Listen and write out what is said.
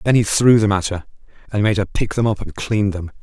Then he threw them at her, and made her pick them up and clean them.